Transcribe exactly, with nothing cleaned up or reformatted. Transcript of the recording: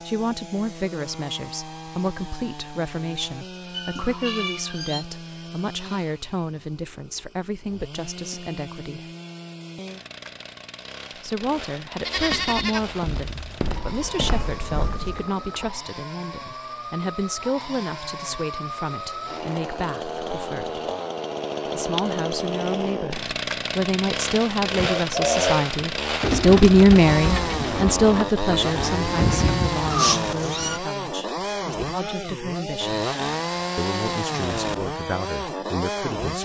She wanted more vigorous measures, a more complete reformation, a quicker release from debt, a much higher tone of indifference for everything but justice and equity. Sir Walter had at first thought more of London, but Mister Shepherd felt that he could not be trusted in London, and had been skilful enough to dissuade him from it, and make Bath preferred. A small house in their own neighbourhood, where they might still have Lady Russell's society, still be near Mary, and still have the pleasure of sometimes seeing the lawns and groves of the college, was the object of her ambition. There were more instruments at work about her than there could have been